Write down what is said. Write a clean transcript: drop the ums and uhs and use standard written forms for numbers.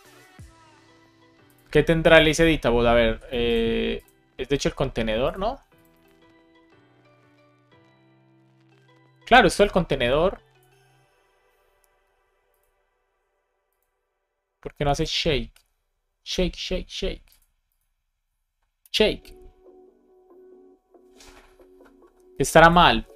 ¿Qué tendrá el Ace Editable? A ver, es de hecho el contenedor, ¿no? Claro, esto es el contenedor. ¿Por qué no hace shake? Shake, shake, shake. Shake. Estará mal.